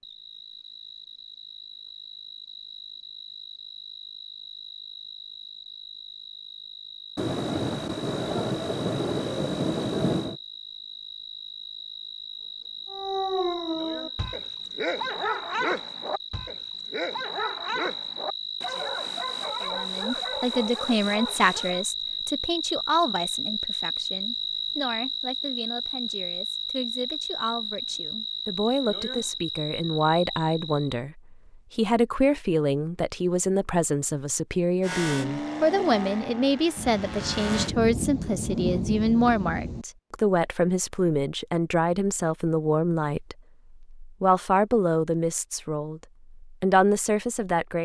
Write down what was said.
Like the declaimer and satirist, to paint you all vice and imperfection, nor, like the venal panegyrist, to exhibit you all virtue. The boy looked at the speaker in wide-eyed wonder. He had a queer feeling that he was in the presence of a superior being. For the women, it may be said that the change towards simplicity is even more marked. He took the wet from his plumage and dried himself in the warm light, while far below the mists rolled, and on the surface of that great